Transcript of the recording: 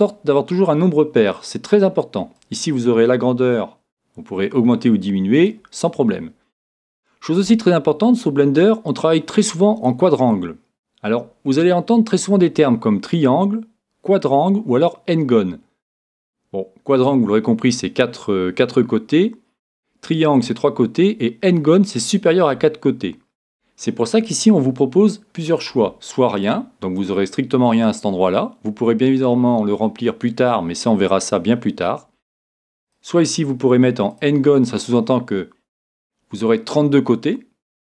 sorte d'avoir toujours un nombre pair, c'est très important. Ici vous aurez la grandeur, vous pourrez augmenter ou diminuer sans problème. Chose aussi très importante, sur Blender, on travaille très souvent en quadrangle. Alors vous allez entendre très souvent des termes comme triangle, quadrangle ou alors n-gon. Bon, quadrangle, vous l'aurez compris, c'est 4 côtés. Triangle, c'est 3 côtés. Et n-gon, c'est supérieur à 4 côtés. C'est pour ça qu'ici, on vous propose plusieurs choix. Soit rien, donc vous aurez strictement rien à cet endroit-là. Vous pourrez bien évidemment le remplir plus tard, mais ça, on verra ça bien plus tard. Soit ici, vous pourrez mettre en n-gon, ça sous-entend que vous aurez 32 côtés.